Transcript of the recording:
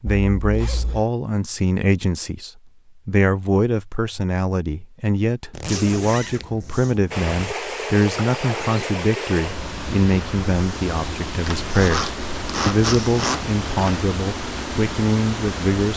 They embrace all unseen agencies. They are void of personality, and yet, to the illogical primitive man, there is nothing contradictory in making them the object of his prayers. Visible, imponderable, quickening with vigorous